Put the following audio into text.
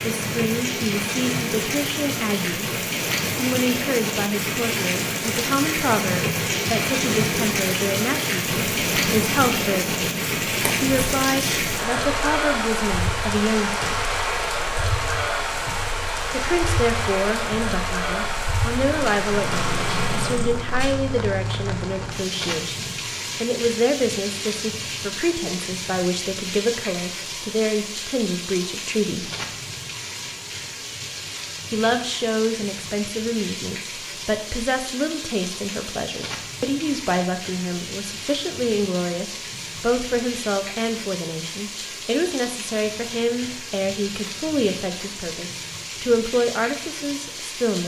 spring he received the Christian Aggie, somewhat encouraged by his courtiers, with the common proverb that such a distemper dare not keep his health good. He replied that the proverb was meant of a young man. The prince, therefore, and Buckingham, on their arrival at London, assumed entirely the direction of the negotiation, and it was their business to seek for pretenses by which they could give a color to their intended breach of treaty. He loved shows and expensive amusements, but possessed little taste in her pleasures. What he used by Buckingham was sufficiently inglorious, both for himself and for the nation. It was necessary for him, ere he could fully effect his purpose, to employ artifices still more